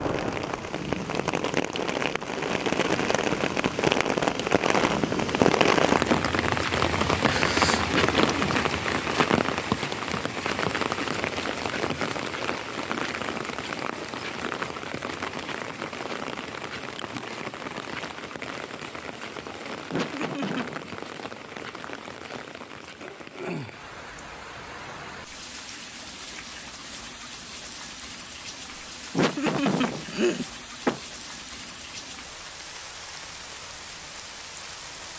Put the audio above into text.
(no speech)